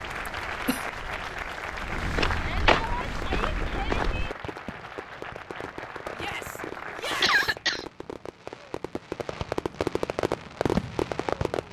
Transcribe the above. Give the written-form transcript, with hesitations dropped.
(no speech)